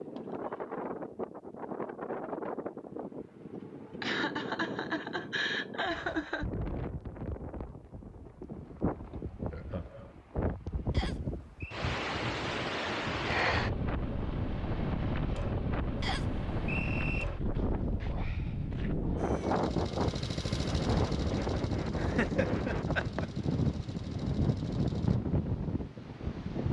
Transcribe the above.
(no speech)